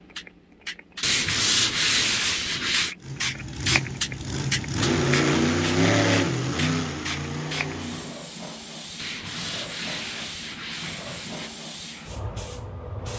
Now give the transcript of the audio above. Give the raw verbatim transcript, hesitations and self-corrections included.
(no speech)